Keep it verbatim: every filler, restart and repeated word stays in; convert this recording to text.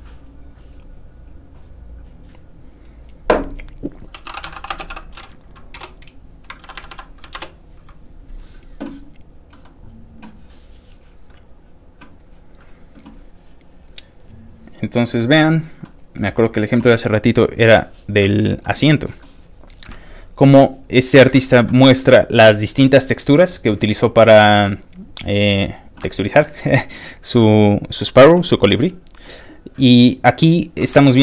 Entonces vean, me acuerdo que el ejemplo de hace ratito era del asiento. Como este artista muestra las distintas texturas que utilizó para eh, texturizar su, su Sparrow, su colibrí. Y aquí estamos viendo